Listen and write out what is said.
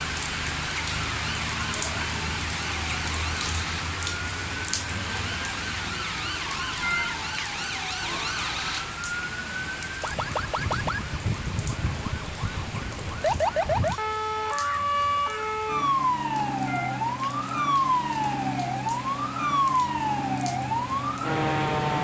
(no speech)